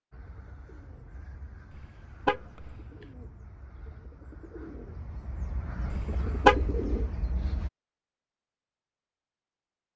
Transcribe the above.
(no speech)